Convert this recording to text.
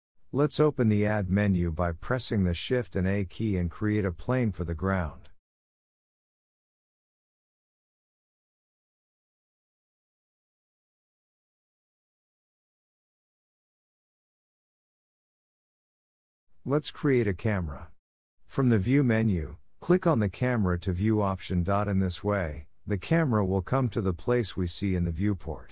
Let's open the Add menu by pressing the Shift and A key and create a plane for the ground. Let's create a camera. From the View menu, click on the Camera to View option. In this way, the camera will come to the place we see in the viewport.